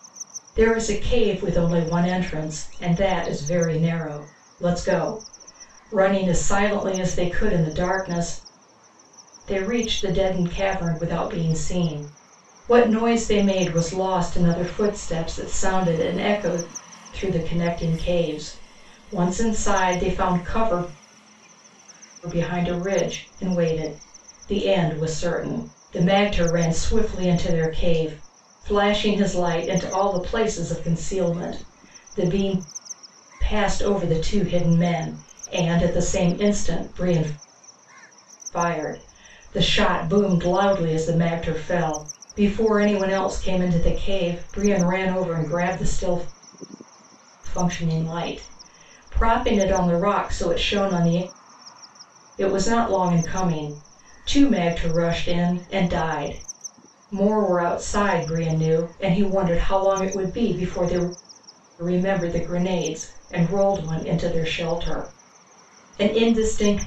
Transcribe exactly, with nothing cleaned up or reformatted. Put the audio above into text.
There is a cave with only one entrance, and that is very narrow. Let's go. Running as silently as they could in the darkness, they reached the deadened cavern without being seen. What noise they made was lost in other footsteps that sounded and echoed through the connecting caves. Once inside, they found cover behind a ridge and waited. The end was certain. The Magter ran swiftly into their cave, flashing his light into all the places of concealment. The beam passed over the two hidden men, and at the same instant, Brian fired. The shot boomed loudly as the Magter fell. Before anyone else came into the cave, Brian ran over and grabbed the still functioning light, propping it on the rock so it shone on the... It was not long in coming. Two Magter rushed in and died. More were outside, Brian knew, and he wondered how long it would be before they remembered the grenades and rolled one into their shelter. An indistinct